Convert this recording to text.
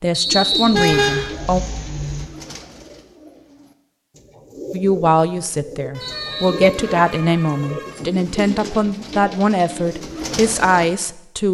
There's just one reason. While you sit there. We'll get to that in a moment. And intent upon that one effort, his eyes